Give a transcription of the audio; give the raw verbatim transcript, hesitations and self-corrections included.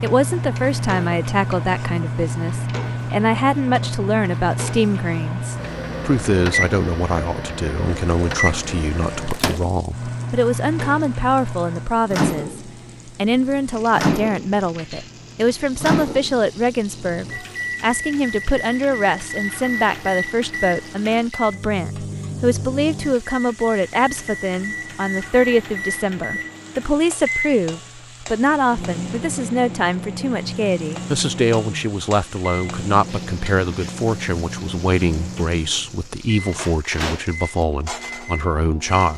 It wasn't the first time I had tackled that kind of business, and I hadn't much to learn about steam cranes. Truth is, I don't know what I ought to do and can only trust to you not to put me wrong. But it was uncommon powerful in the provinces, and Inverin Talat daren't meddle with it. It was from some official at Regensburg, asking him to put under arrest and send back by the first boat a man called Brandt, who was believed to have come aboard at Absfothin on the thirtieth of December. The police approved, but not often, for this is no time for too much gaiety. Missus Dale, when she was left alone, could not but compare the good fortune which was awaiting Grace with the evil fortune which had befallen on her own child.